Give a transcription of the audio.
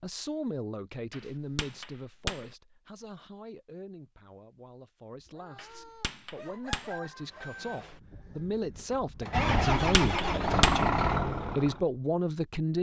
A sawmill located in the midst of a forest has a high earning power while the forest lasts, but when the forest is cut off, the mill itself declines in value. It is but one of the conditions